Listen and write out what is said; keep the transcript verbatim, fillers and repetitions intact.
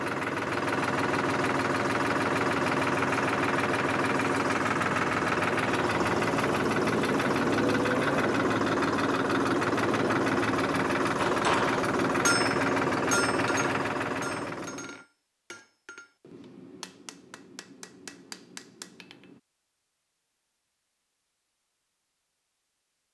(no speech)